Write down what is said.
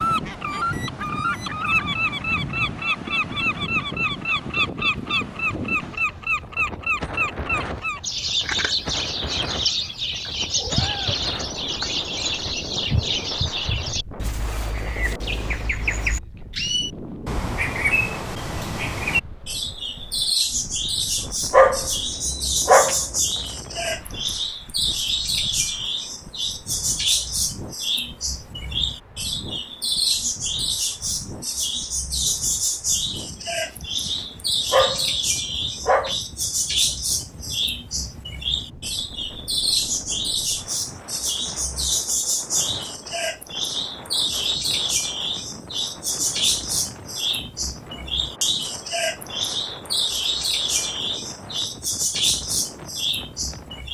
(no speech)